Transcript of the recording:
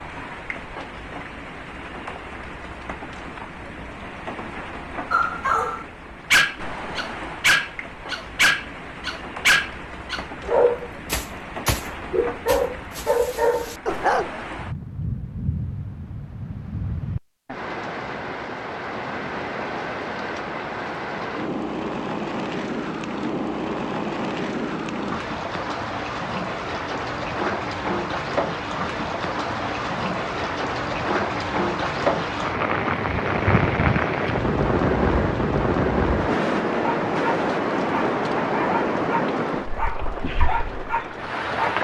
(no speech)